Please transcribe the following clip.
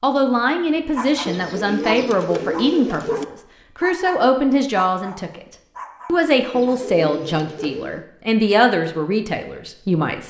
Although lying in a position that was unfavorable for eating purposes, Crusoe opened his jaws and took it. He was a wholesale junk dealer, and the others were retailers, you might say.